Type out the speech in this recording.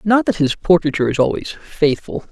Not that his portraiture is always faithful.